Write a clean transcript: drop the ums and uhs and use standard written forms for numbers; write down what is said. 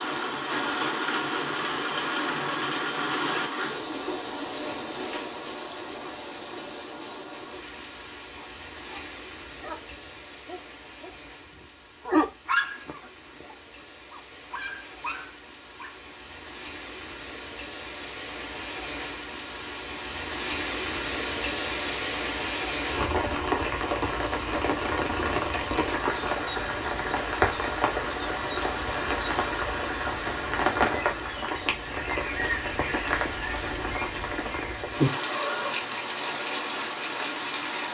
(no speech)